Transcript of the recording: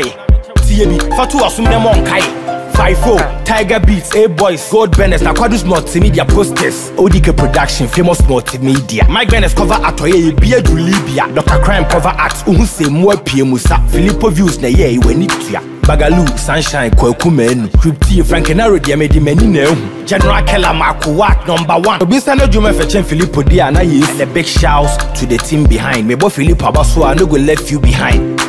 TB Fatu asum dem on kai 5-4 Tiger Beats A-Boys Gold Bennett na Quadus Multimedia Posters ODK Production Famous Multimedia Mike Bennett cover art oye Bia Julibia Dr. Crime cover art Uhuse Mwa Piemusa Filippo Views na ye Wenitia Bagalu Sunshine Kwekumen Crypti Frankenaro dia medi meni na General Keller Marco Watt #1 Obisa no Juma Fechen Filippo dia na yes. And a big shouts to the team behind me bo Filippo Abaso I no go left you behind